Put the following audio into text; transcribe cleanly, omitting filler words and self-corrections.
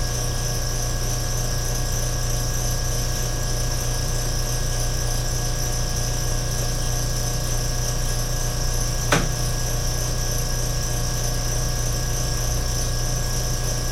(no speech)